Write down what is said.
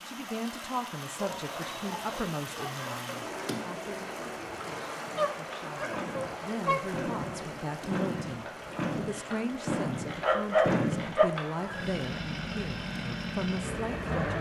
She began to talk on the subject which came uppermost in her mind. Then her thoughts went back to Milton, with a strange sense of the contrast between the life there and here. From the slight flutter